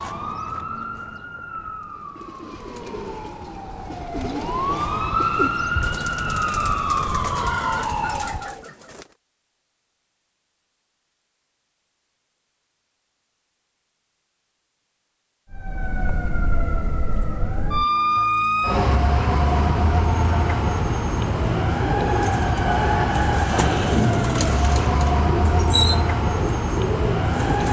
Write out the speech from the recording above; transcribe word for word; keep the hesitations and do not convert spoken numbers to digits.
(no speech)